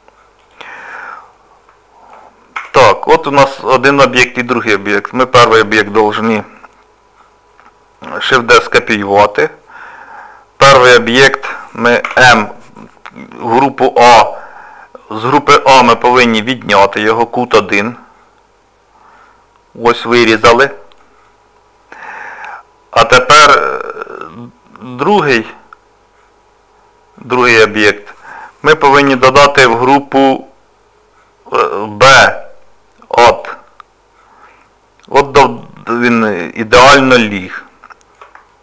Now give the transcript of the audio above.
Так, от у нас один об'єкт і другий об'єкт. Ми перший об'єкт повинні Shift-D скопіювати. Перший об'єкт ми M, групу А, з групи А ми повинні відняти його кут 1. Ось вирізали. А тепер другий об'єкт ми повинні додати в групу Б. От він ідеально ліг.